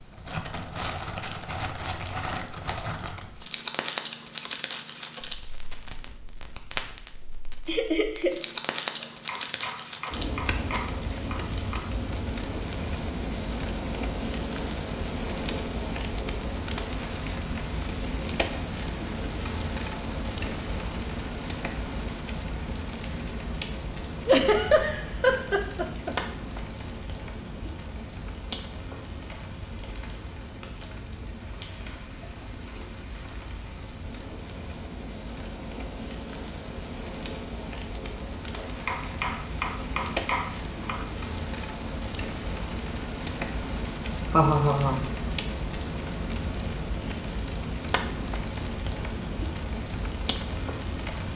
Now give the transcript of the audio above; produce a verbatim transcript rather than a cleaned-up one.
Ha ha ha ha.